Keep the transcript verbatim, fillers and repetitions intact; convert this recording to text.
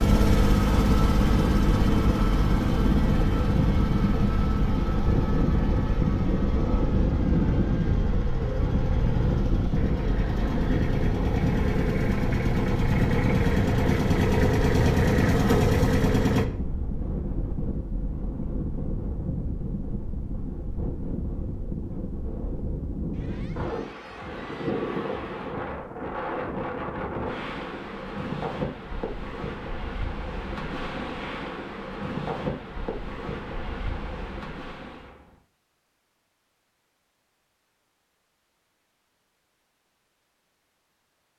(no speech)